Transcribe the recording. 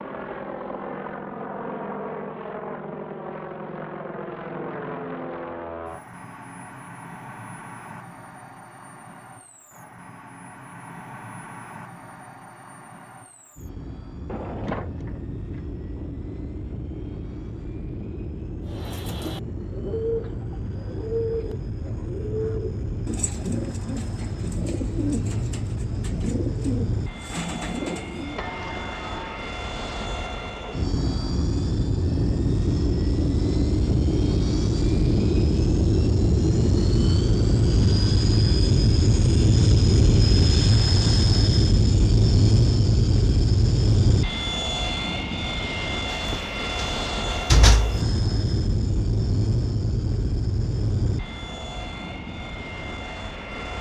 (no speech)